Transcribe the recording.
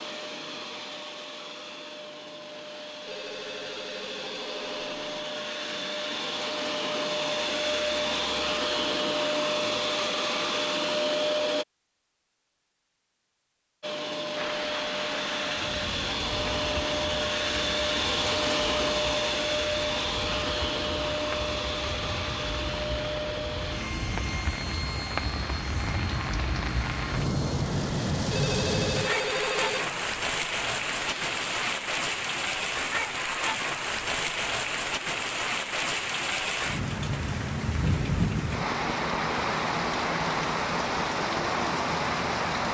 (no speech)